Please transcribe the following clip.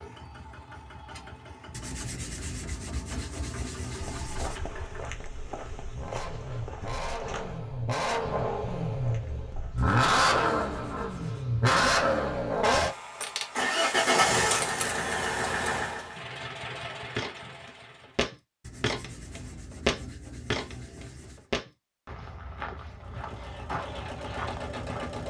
(no speech)